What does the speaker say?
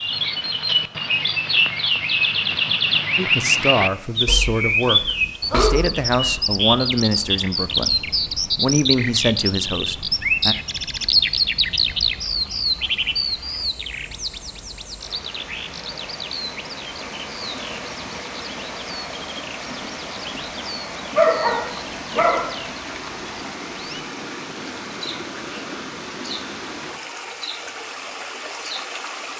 Pick a star for this sort of work. He stayed at the house of one of the ministers in Brooklyn. One evening he said to his host,